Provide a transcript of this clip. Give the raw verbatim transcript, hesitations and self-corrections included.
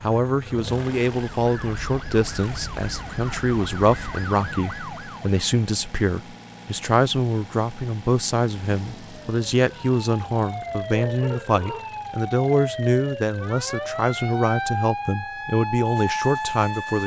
However, he was only able to follow them a short distance, as the country was rough and rocky, and they soon disappeared. His tribesmen were dropping on both sides of him, but as yet he was unharmed, abandoning the fight, and the Delawares knew that unless the tribesmen arrived to help them, it would be only a short time before they